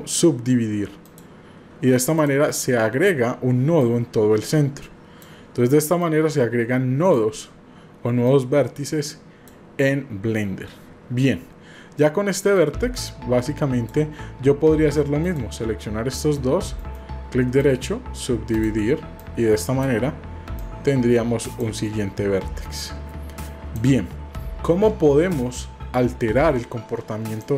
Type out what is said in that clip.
subdividir. Y de esta manera se agrega un nodo en todo el centro. Entonces de esta manera se agregan nodos o nuevos vértices en Blender. Bien, ya con este vertex básicamente yo podría hacer lo mismo, seleccionar estos dos, clic derecho, subdividir, y de esta manera tendríamos un siguiente vertex. Bien, ¿cómo podemos alterar el comportamiento